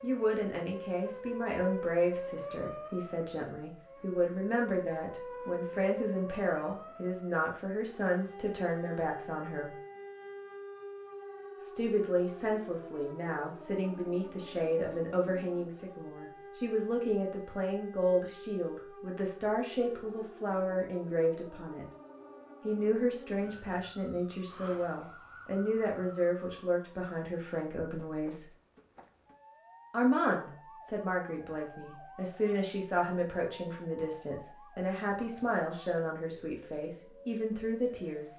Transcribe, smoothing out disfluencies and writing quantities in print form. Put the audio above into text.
"You would in any case be my own brave sister," he said gently, "who would remember that, when France is in peril, it is not for her sons to turn their backs on her." Stupidly, senselessly, now, sitting beneath the shade of an overhanging sycamore, she was looking at the plain gold shield with the star-shaped little flower engraved upon it. He knew her strange passionate nature so well, and knew that reserve which lurked behind her frank open ways. "Armand!" said Marguerite Blakeney, as soon as she saw him approaching from the distance, and a happy smile shone on her sweet face, even through the tears.